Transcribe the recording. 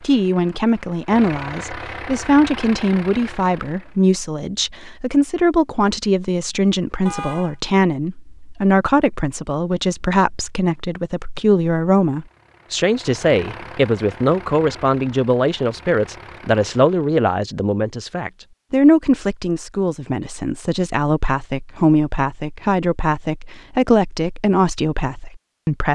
Tea, when chemically analyzed, is found to contain woody fiber, mucilage, a considerable quantity of the astringent principle, or tannin, a narcotic principle which is perhaps connected with a peculiar aroma. Strange to say, it was with no corresponding jubilation of spirits that I slowly realized the momentous fact. There are no conflicting schools of medicine, such as allopathic, homeopathic, hydropathic, eclectic, and osteopathic.